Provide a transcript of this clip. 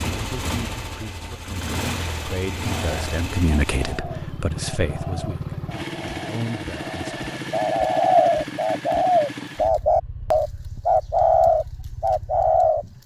Prayed and blessed and communicated, but his faith was weak.